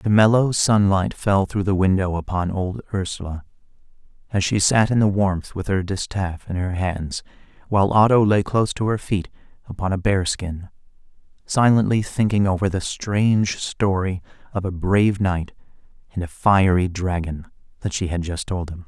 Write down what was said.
The mellow sunlight fell through the window upon old Ursula, as she sat in the warmth with her distaff in her hands, while Otto lay close to her feet upon a bearskin, silently thinking over the strange story of a brave knight and a fiery dragon that she had just told him.